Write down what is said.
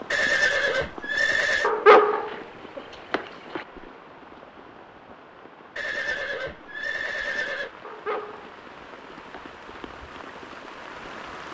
(no speech)